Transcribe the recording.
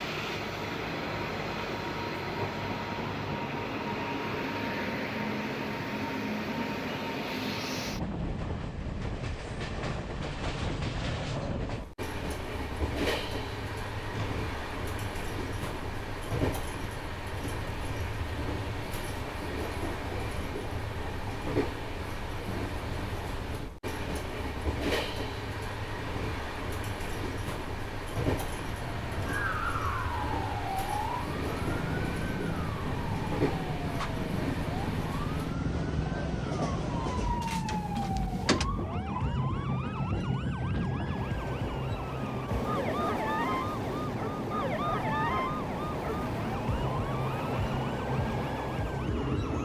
(no speech)